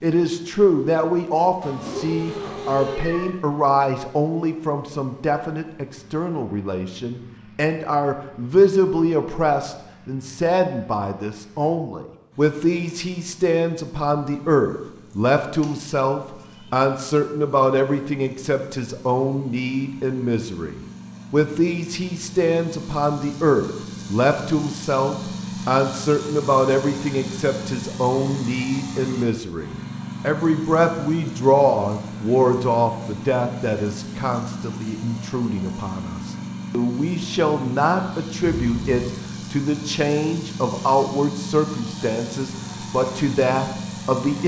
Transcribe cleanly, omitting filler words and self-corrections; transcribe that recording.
It is true that we often see our pain arise only from some definite external relation and are visibly oppressed and saddened by this only. With these he stands upon the earth, left to himself, uncertain about everything except his own need and misery. With these he stands upon the earth, left to himself, uncertain about everything except his own need and misery. Every breath we draw wards off the death that is constantly intruding upon us. We shall not attribute it to the change of outward circumstances, but to that of the